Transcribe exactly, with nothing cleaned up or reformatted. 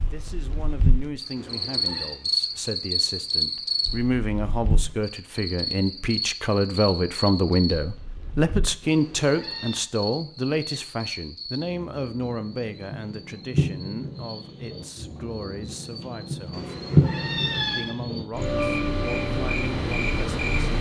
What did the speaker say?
This is one of the newest things we have in dolls, said the assistant, removing a hobble-skirted figure in peach-coloured velvet from the window. Leopard skin toque and stole, the latest fashion. The name of Norumbega and the tradition of its glories survived so often, being among rocks or climbing along precipices.